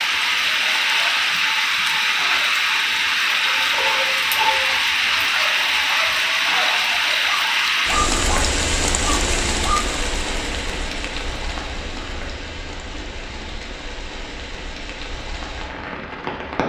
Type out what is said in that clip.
(no speech)